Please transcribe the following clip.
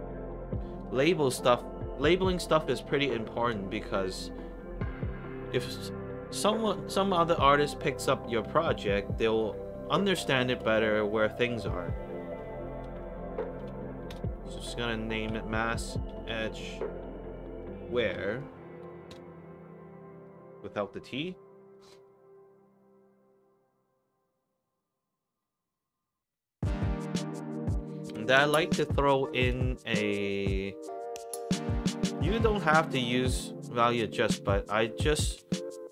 Labeling stuff is pretty important, because if some other artist picks up your project, they'll understand it better where things are. So just gonna name it Mass Edge Wear without the T. And I like to throw in a... You don't have to use value adjust, but I just